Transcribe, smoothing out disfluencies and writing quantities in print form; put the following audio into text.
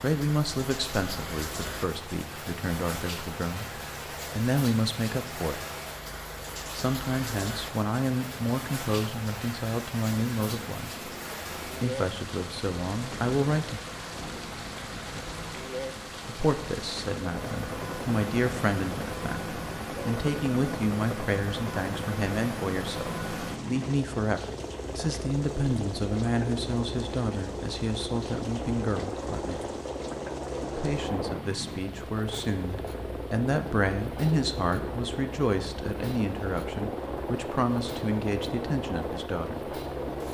"Afraid we must live expensively for the first week," returned Arthur with a groan, "and then we must make up for it. Some time hence, when I am more composed and reconciled to my new mode of life, if I should live so long, I will write to you." "Report this," said Madeline, "to my dear friend and benefactor, and taking with you my prayers and thanks for him and for yourself, leave me forever. This is the independence of a man who sells his daughter as he has sold that weeping girl for me." The patience of this speech were assumed, and that Bray, in his heart, was rejoiced at any interruption which promised to engage the attention of his daughter.